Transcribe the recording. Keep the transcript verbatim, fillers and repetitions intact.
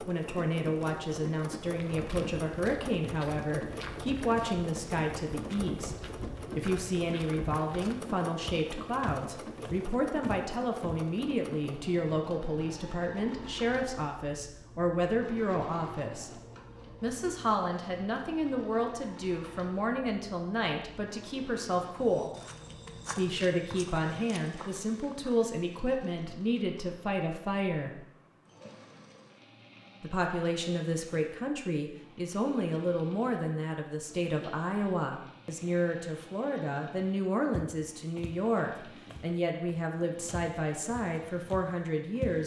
When a tornado watch is announced during the approach of a hurricane, however, keep watching the sky to the east. If you see any revolving, funnel-shaped clouds, report them by telephone immediately to your local police department, sheriff's office, or Weather Bureau office. Missus Holland had nothing in the world to do from morning until night but to keep herself cool. Be sure to keep on hand the simple tools and equipment needed to fight a fire. The population of this great country is only a little more than that of the state of Iowa. It's nearer to Florida than New Orleans is to New York, and yet we have lived side by side for four hundred years